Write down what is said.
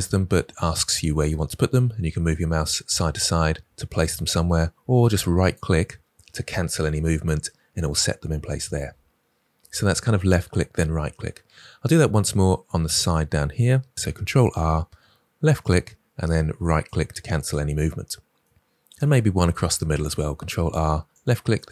them, but asks you where you want to put them, and you can move your mouse side to side to place them somewhere, or just right click to cancel any movement and it will set them in place there. So that's kind of left click, then right click. I'll do that once more on the side down here. So Control R, left click, and then right click to cancel any movement. And maybe one across the middle as well. Control R, left click,